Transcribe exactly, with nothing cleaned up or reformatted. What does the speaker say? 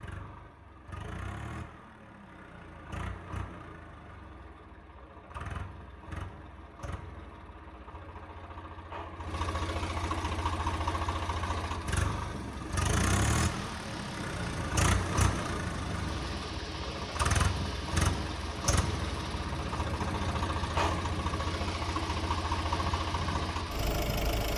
(no speech)